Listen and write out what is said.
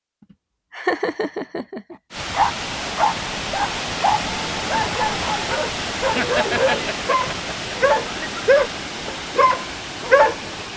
(no speech)